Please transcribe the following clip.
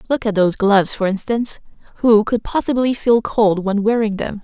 Look at those gloves, for instance. Who could possibly feel cold when wearing them?